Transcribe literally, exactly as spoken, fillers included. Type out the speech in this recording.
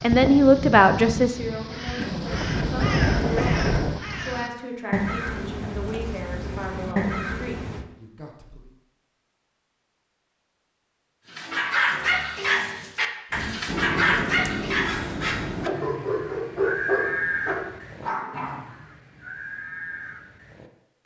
And then he looked about just as Cyril proposed, and suddenly threw it back, so as to attract the attention of the wayfarers far below in the street. You've got to believe.